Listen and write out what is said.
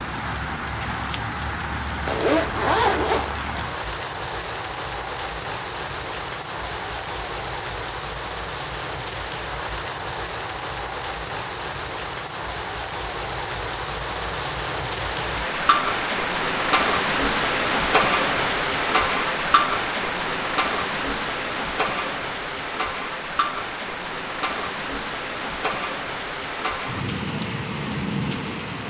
(no speech)